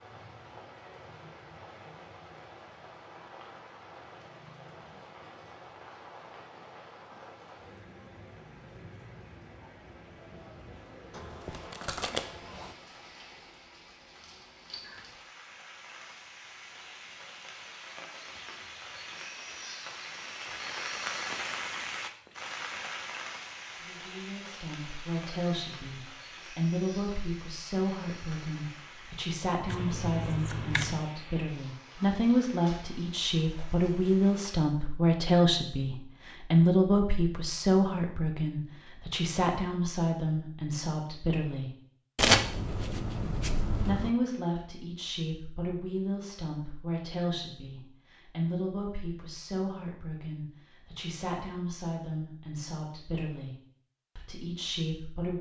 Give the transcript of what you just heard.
Julia is standing where a tail should be, and little Bo Peep was so heartbroken that she sat down beside them and sobbed bitterly. Nothing was left to each sheep but a wee little stump where a tail should be, and little Bo Peep was so heartbroken that she sat down beside them and sobbed bitterly. Nothing was left to each sheep but a wee little stump where a tail should be, and little Bo Peep was so heartbroken that she sat down beside them and sobbed bitterly. To each sheep but a